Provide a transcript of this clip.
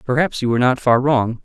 Perhaps you were not far wrong.